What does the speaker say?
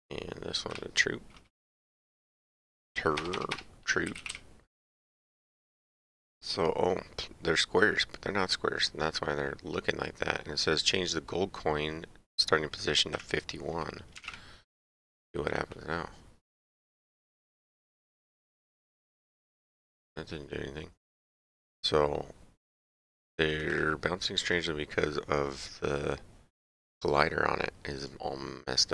And this one's a troop. Troop. So, oh, they're squares, but they're not squares, and that's why they're looking like that. And it says change the gold coin starting position to 51. See what happens now. That didn't do anything. So, they're bouncing strangely because of the collider on it is all messed